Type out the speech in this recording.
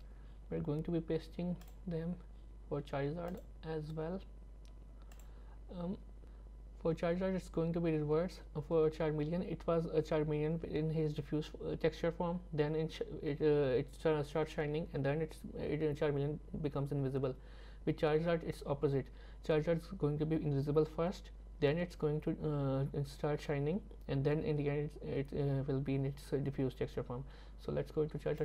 we're going to be pasting them for Charizard as well. For Charizard it's going to be reverse. For Charmeleon it was a Charmeleon in his diffuse texture form, then it starts shining, and then Charmeleon becomes invisible. With Charizard it's opposite. Charizard is going to be invisible first, then it's going to start shining, and then in the end it will be in its diffuse texture form. So let's go into Charizard.